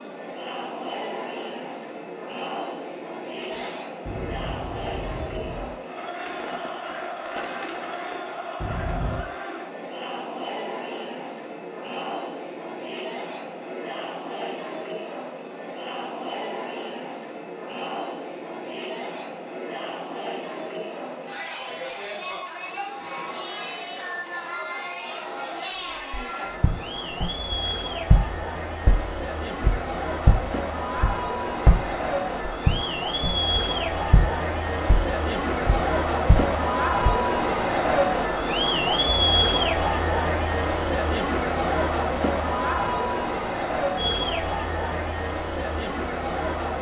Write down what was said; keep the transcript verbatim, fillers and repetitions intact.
(no speech)